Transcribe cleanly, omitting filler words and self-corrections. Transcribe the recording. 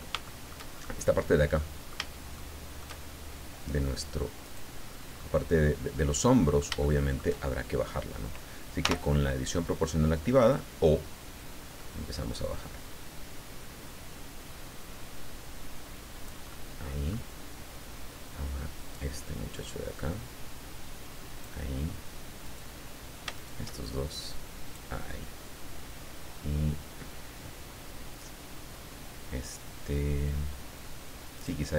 esta parte de acá, de nuestro, parte de los hombros, obviamente habrá que bajarla, ¿no? Así que con la edición proporcional activada, o empezamos a bajar. Ahí. Ahora este muchacho de acá. Ahí. Estos dos. Ahí. Y sí, quizá